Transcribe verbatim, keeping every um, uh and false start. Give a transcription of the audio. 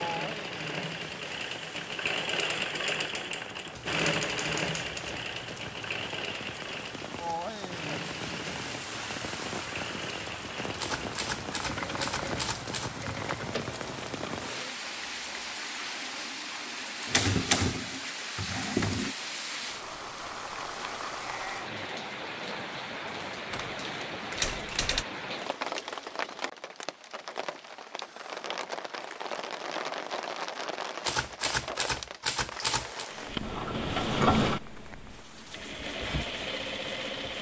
(no speech)